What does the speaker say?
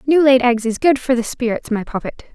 New laid eggs is good for the spirits, my puppet.